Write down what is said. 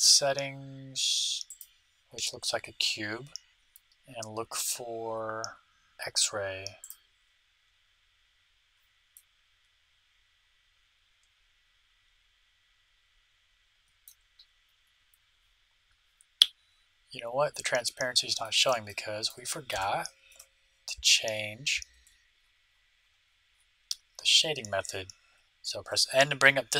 settings, which looks like a cube, and look for X-ray. You know what? The transparency is not showing because we forgot to change the shading method. So press N to bring up this